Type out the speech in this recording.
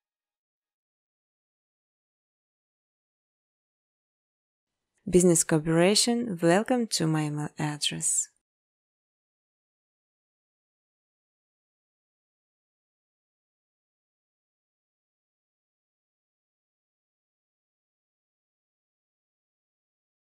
Business cooperation, welcome to my email address.